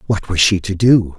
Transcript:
What was she to do?